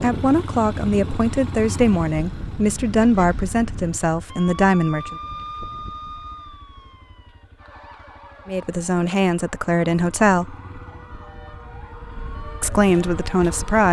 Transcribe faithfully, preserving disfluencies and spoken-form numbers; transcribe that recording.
At one o'clock on the appointed Thursday morning, Mister Dunbar presented himself in the diamond merchant, made with his own hands at the Clarendon Hotel, exclaimed with a tone of surprise,